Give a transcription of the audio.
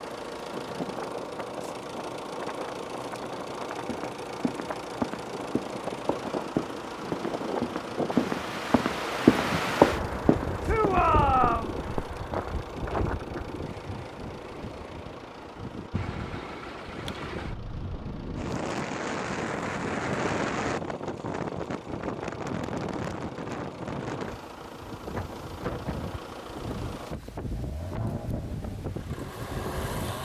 (no speech)